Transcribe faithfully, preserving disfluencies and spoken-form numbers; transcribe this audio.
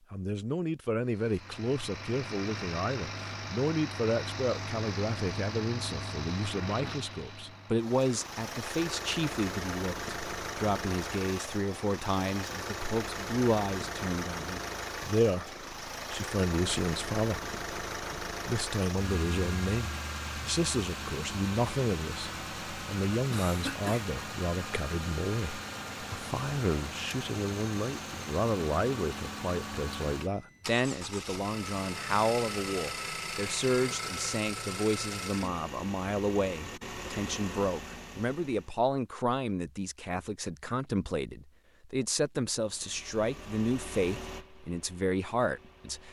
And there's no need for any very close or careful looking either. No need for expert calligraphic evidence or for the use of microscopes. But it was at the face chiefly that he looked, dropping his gaze three or four times as the cloak's blue eyes turned on him. There, she found Lucien's father, this time under his own name. The sisters, of course, knew nothing of this, and the young man's ardour rather carried Molly. A fire and shooting in one night, rather lively for a quiet place like that. Then, as with the long-drawn howl of a wolf, there surged and sank the voices of the mob a mile away. Tension broke. Remember the appalling crime that these Catholics had contemplated. They had set themselves to strike the new faith in its very heart. Its